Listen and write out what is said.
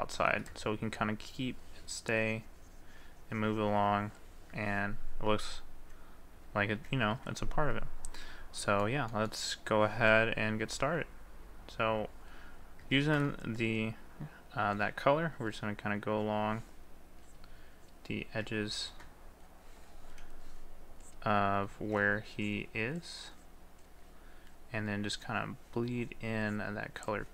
outside, so we can kind of stay and move along, and it looks like it, you know, it's a part of it. So yeah, let's go ahead and get started. So using the that color, we're just going to kind of go along the edges of where he is, and then just kind of bleed in that color